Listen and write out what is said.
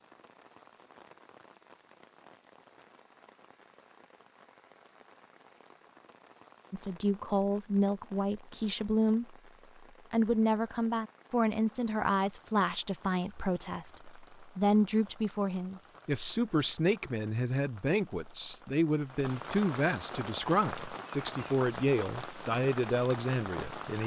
A dew-cold, milk-white Keisha Bloom, and would never come back. For an instant her eyes flashed defiant protest, then drooped before his. If super snake men had had banquets, they would have been too vast to describe. 64 at Yale, died at Alexandria in